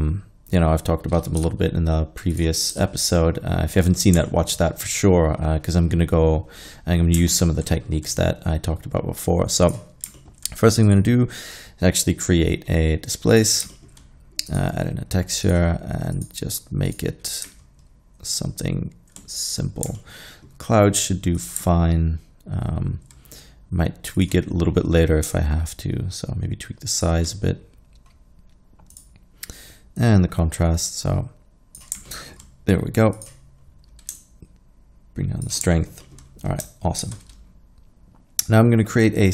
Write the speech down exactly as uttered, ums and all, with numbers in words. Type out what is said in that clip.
You know, I've talked about them a little bit in the previous episode. Uh, if you haven't seen that, watch that for sure, because uh, I'm going to go, I'm going to use some of the techniques that I talked about before. So first thing I'm going to do is actually create a displace, uh, add in a texture, and just make it something simple. Clouds should do fine. Um, might tweak it a little bit later if I have to, so maybe tweak the size a bit. And the contrast, so there we go. Bring down the strength. All right, awesome. Now I'm going to create a